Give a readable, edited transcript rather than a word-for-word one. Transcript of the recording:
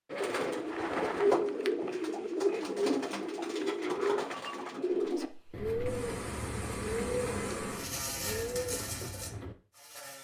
(no speech)